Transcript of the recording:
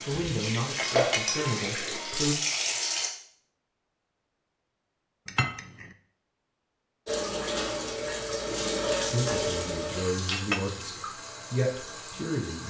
The window not discernible. Yep. Purity.